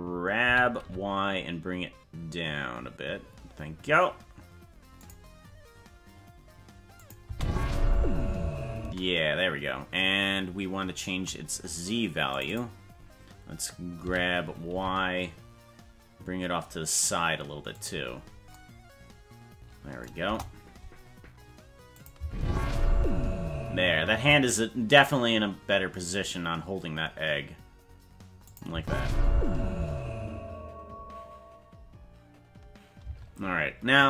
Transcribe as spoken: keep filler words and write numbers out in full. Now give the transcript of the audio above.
grab Y and bring it down a bit. Thank you. Yeah, there we go. And we want to change its Z value. Let's grab Y, bring it off to the side a little bit too. There we go. There, that hand is definitely in a better position on holding that egg. Like that. Alright, now